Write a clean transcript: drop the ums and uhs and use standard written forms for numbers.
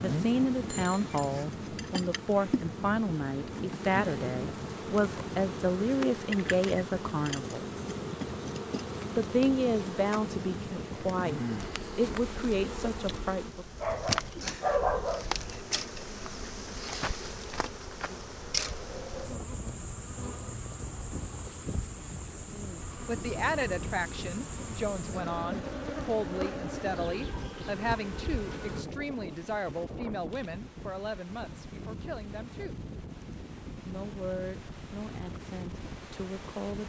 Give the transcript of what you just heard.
The scene in the town hall on the fourth and final night, a Saturday, was as delirious and gay as a carnival. The thing is bound to be kept quiet. It would create such a frightful With the added attraction, Jones went on, coldly and steadily, of having two extremely desirable female women for 11 months before killing them too. no word, no accent to recall the